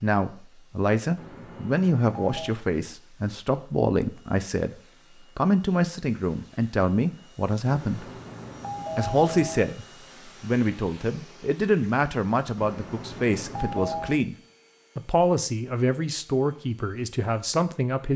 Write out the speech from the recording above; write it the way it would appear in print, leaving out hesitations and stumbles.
Now, Eliza, when you have washed your face and stopped bawling, I said, come into my sitting room and tell me what has happened. As Halsey said, when we told him, it didn't matter much about the cook's face if it was clean. The policy of every storekeeper is to have something up his